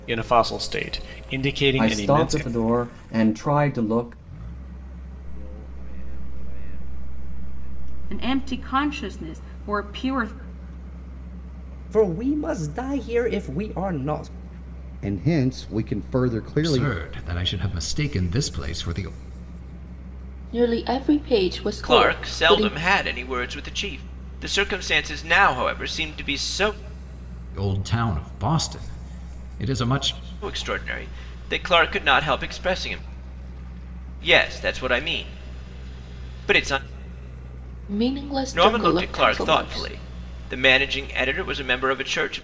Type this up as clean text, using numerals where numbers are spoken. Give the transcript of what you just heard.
in a fossil state, indicating an immense... I stopped at the door and tried to look. An empty consciousness, or a pure... For we must die here if we are not. And hence, we can further clearly... Absurd that I should have mistaken this place for the... Nearly every page was Clark seldom had any words with the chief. The circumstances now, however, seem to be so... The old town of Boston. It is a much... so extraordinary that Clark could not help expressing him. Yes, that's what I mean. But it's meaningless. Norman looked at Clark thoughtfully. The managing editor was a member of a church